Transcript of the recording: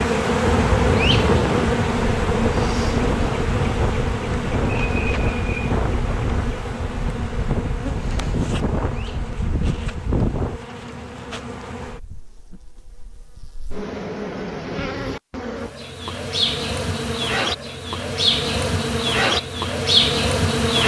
(no speech)